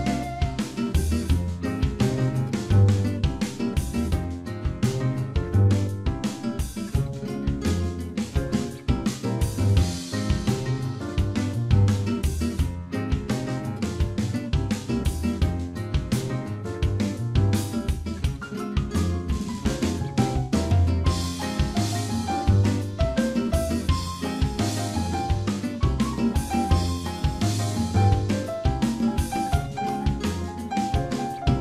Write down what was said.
(no speech)